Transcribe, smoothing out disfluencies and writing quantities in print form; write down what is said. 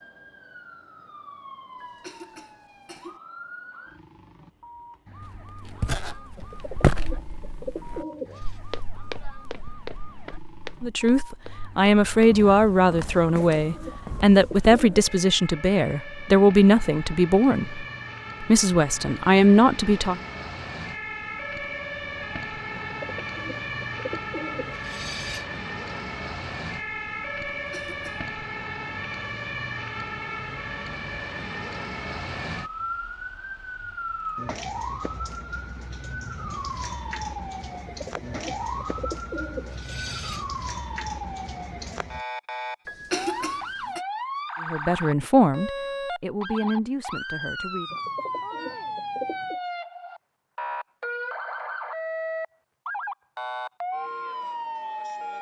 The truth, I am afraid you are rather thrown away, and that with every disposition to bear, there will be nothing to be borne. Mrs. Weston, I am not to be taught. Her better informed, it will be an inducement to her to read.